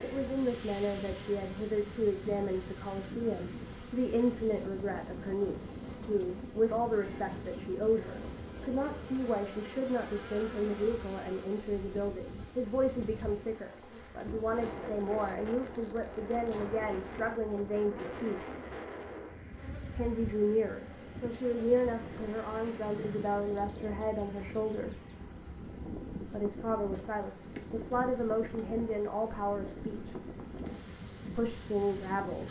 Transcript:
It was in this manner that she had hitherto examined the Colosseum, to the infinite regret of her niece, who, with all the respect that she owed her, could not see why she should not descend from the vehicle and enter the building. His voice had become thicker, but he wanted to say more, and moved his lips again and again, struggling in vain to speak. Pansy drew nearer, till she was near enough to put her arms round Isabel and rest her head on her shoulder. But his father was silent. The flood of emotion hemmed in all power of speech. Pushed through gravel,